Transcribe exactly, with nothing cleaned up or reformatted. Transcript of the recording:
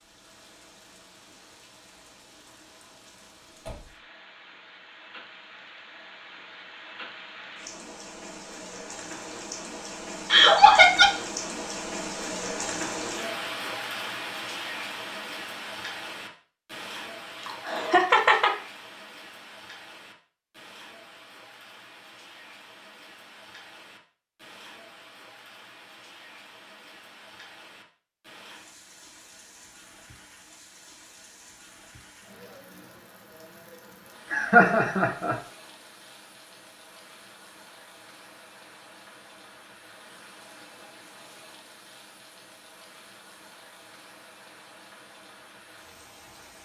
(no speech)